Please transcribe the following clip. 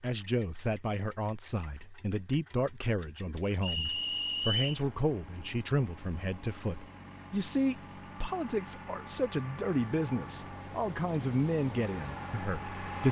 As Jo sat by her aunt's side in the deep dark carriage on the way home, her hands were cold and she trembled from head to foot. You see, politics are such a dirty business. All kinds of men get in, to her, to